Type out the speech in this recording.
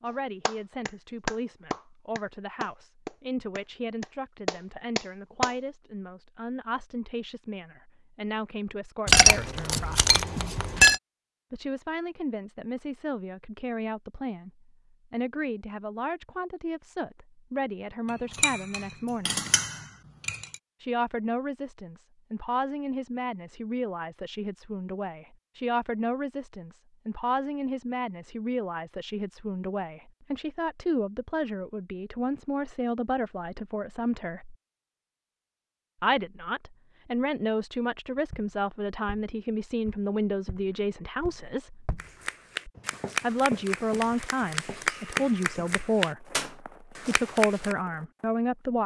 Already he had sent his 2 policemen over to the house, into which he had instructed them to enter in the quietest and most unostentatious manner, and now came to escort the barrister across. But she was finally convinced that Missy Sylvia could carry out the plan, and agreed to have a large quantity of soot ready at her mother's cabin the next morning. She offered no resistance, and pausing in his madness he realized that she had swooned away. And she thought, too, of the pleasure it would be to once more sail the Butterfly to Fort Sumter. I did not, and Wrent knows too much to risk himself at a time that he can be seen from the windows of the adjacent houses. I've loved you for a long time. I told you so before. He took hold of her arm, going up the walk.